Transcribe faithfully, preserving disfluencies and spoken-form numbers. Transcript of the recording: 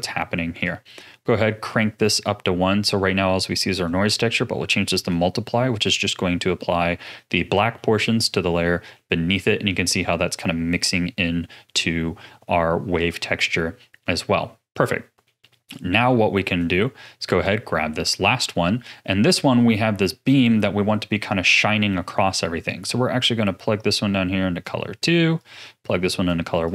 happening here. Go ahead, crank this up to one. So right now, all we see is our noise texture, but we'll change this to multiply, which is just going to apply the black portions to the layer beneath it. And you can see how that's kind of mixing into our wave texture as well. Perfect. Now what we can do is go ahead, grab this last one. And this one, we have this beam that we want to be kind of shining across everything. So we're actually going to plug this one down here into color two, plug this one into color